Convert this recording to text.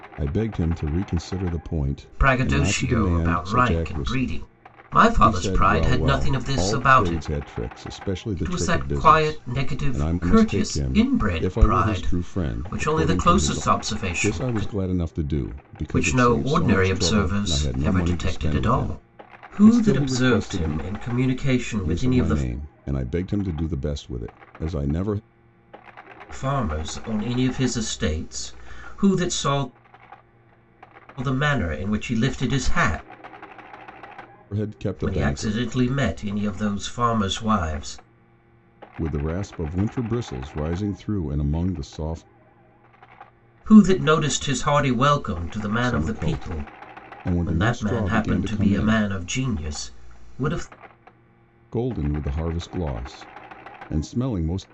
I begged him to reconsider the point. Braggadocio about rank and breeding. My father's pride had nothing of this about it. Had tricks, especially the it was that quiet, negative, courteous, inbred pride, which only the closest observation I was glad enough to do, which no ordinary observers ever detected at all. Who that observed him in communication with any of the and I begged him to do the best with it, as I never farmers on any of his estates, who that saw the manner in which he lifted his hat had kept when he accidentally met any of those farmers' wives, with the rasp of winter bristles rising through and among the soft. Who that noticed his hearty welcome to the man of the people, and when that man happened to be a man of genius, would have golden with the harvest gloss, and smelling most